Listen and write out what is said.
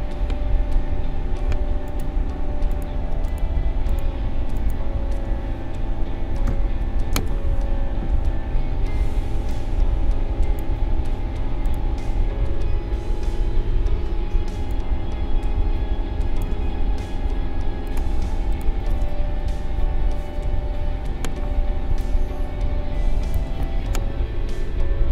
(no speech)